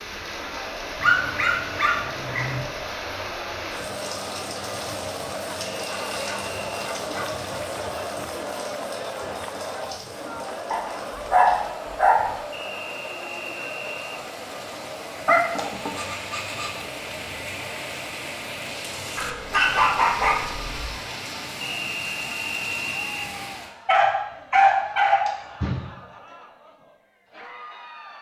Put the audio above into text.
(no speech)